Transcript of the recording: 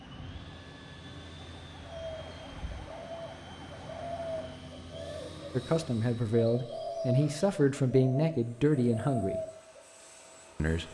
Her custom had prevailed, and he suffered from being naked, dirty, and hungry.